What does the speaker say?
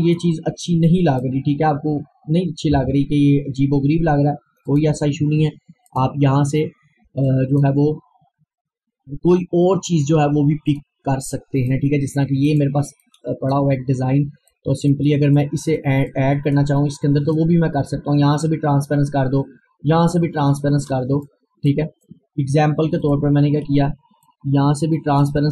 ये चीज़ अच्छी नहीं लग रही, ठीक है, आपको नहीं अच्छी लग रही कि ये अजीबोगरीब लग रहा है, कोई ऐसा इशू नहीं है। आप यहाँ से जो है वो कोई और चीज़ जो है वो भी पिक कर सकते हैं, ठीक है। जिस तरह कि ये मेरे पास पड़ा हुआ एक डिज़ाइन, तो सिंपली अगर मैं इसे ऐड करना चाहूँ इसके अंदर तो वो भी मैं कर सकता हूँ। यहाँ से भी ट्रांसपेरेंस कर दो, यहाँ से भी ट्रांसपेरेंस कर दो, ठीक है। एग्जाम्पल के तौर पर मैंने क्या किया, यहाँ से भी ट्रांसपेरेंस